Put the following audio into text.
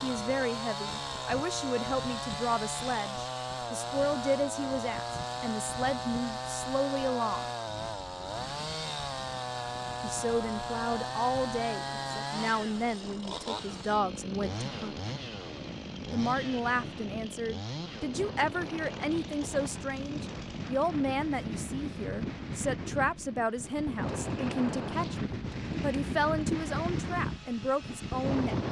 He is very heavy. I wish you would help me to draw the sledge." The squirrel did as he was asked, and the sledge moved slowly along. He sowed and plowed all day, except now and then when he took his dogs and went to hunt. The marten laughed and answered, "Did you ever hear anything so strange? The old man that you see here set traps about his hen house, thinking to catch me, but he fell into his own trap and broke his own neck.